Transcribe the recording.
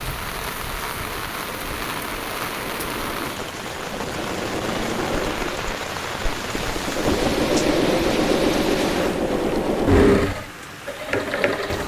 (no speech)